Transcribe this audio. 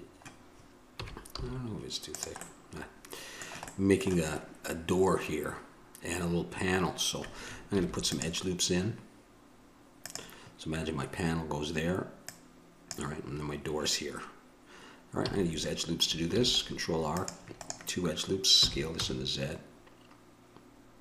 I don't know if it's too thick. I'm making a door here and a little panel, so I'm going to put some edge loops in. So imagine my panel goes there, all right, and then my door's here. All right, I'm going to use edge loops to do this. Control R, 2 edge loops, scale this into Z.